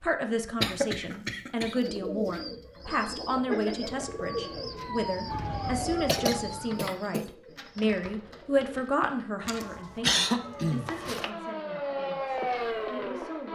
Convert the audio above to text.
part of this conversation, and a good deal more, passed on their way to Testbridge, whither, as soon as Joseph seemed all right, Mary, who had forgotten her hunger and fainting, insisted on setting out.